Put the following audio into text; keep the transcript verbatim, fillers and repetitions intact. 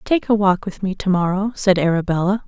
"Take a walk with me tomorrow," said Arabella.